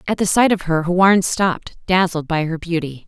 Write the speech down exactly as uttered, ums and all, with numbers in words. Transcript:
At the sight of her, Hwoarn stopped, dazzled by her beauty.